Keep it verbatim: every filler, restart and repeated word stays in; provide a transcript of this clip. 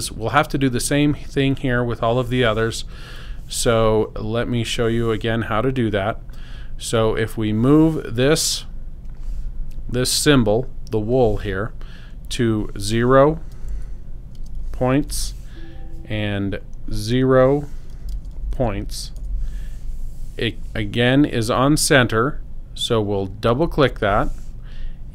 We'll have to do the same thing here with all of the others. So let me show you again how to do that. So if we move this this symbol, the wool here, to zero points and zero points, it again is on center, so we'll double click that.